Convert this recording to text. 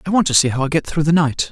I want to see how I get through the night.